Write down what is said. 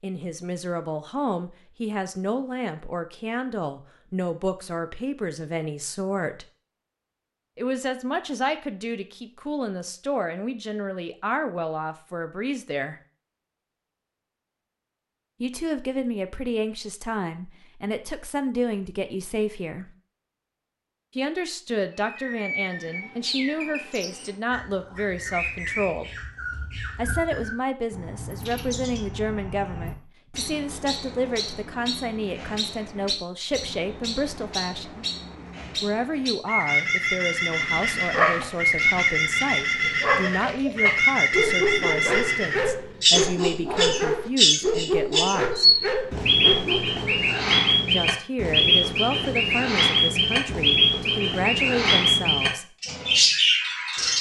In his miserable home, he has no lamp or candle, no books or papers of any sort. It was as much as I could do to keep cool in the store, and we generally are well off for a breeze there. You two have given me a pretty anxious time, and it took some doing to get you safe here. He understood Dr. Van Anden, and she knew her face did not look very self-controlled. I said it was my business, as representing the German government, to see the stuff delivered to the consignee at Constantinople shipshape and Bristol fashion. Wherever you are, if there is no house or other source of help in sight, do not leave your car to search for assistance, as you may become confused and get lost. Just here, it is well for the farmers of this country to congratulate themselves